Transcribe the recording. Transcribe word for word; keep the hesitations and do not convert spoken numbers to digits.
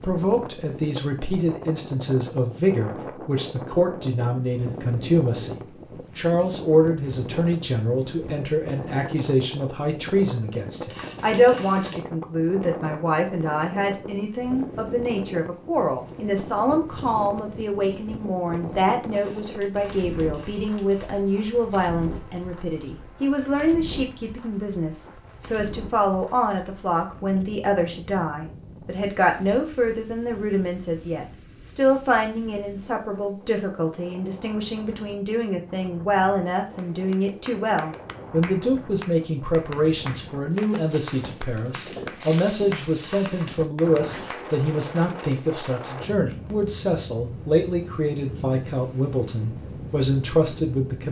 provoked at these repeated instances of vigor which the court denominated contumacy, Charles ordered his attorney general to enter an accusation of high treason against him. I don't want you to conclude that my wife and I had anything of the nature of a quarrel. In the solemn calm of the awakening morn that note was heard by Gabriel, beating with unusual violence and rapidity. He was learning the sheep-keeping business, so as to follow on at the flock when the other should die, but had got no further than the rudiments as yet, still finding an insuperable difficulty in distinguishing between doing a thing well enough and doing it too well. When the Duke was making preparations for a new embassy to Paris, a message was sent him from Louis that he must not think of such a journey. Edward Cecil, lately created Viscount Wimbledon, was entrusted with the